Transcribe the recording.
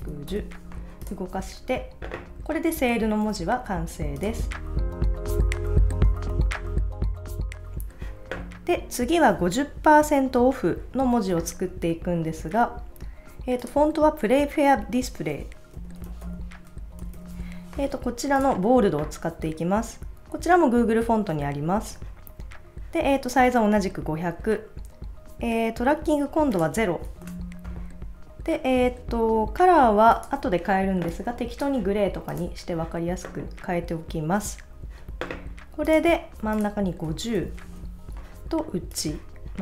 10動かして、これでセールの文字は完成です。で次は 50% オフの文字を作っていくんですが、フォントはプレイフェアディスプレイ、こちらのボールドを使っていきます。こちらも Google フォントにあります。で、サイズは同じく500、トラッキング今度は0で、カラーは後で変えるんですが、適当にグレーとかにして分かりやすく変えておきます。これで真ん中に50と内